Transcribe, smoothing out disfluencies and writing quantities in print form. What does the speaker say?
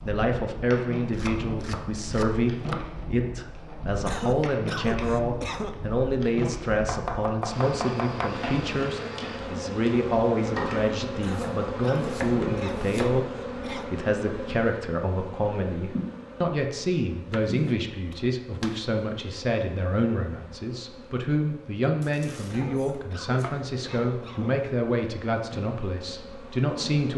the life of every individual if we survey it as a whole and in general, and only lay stress upon its most significant features, is really always a tragedy, but gone through in detail, it has the character of a comedy. Not yet seen those English beauties of which so much is said in their own romances, but whom the young men from New York and San Francisco who make their way to Gladstonopolis do not seem to